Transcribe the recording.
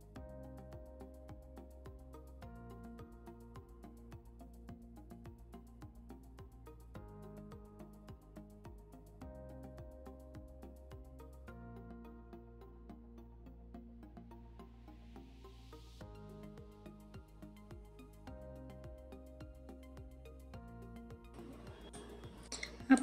(no speech)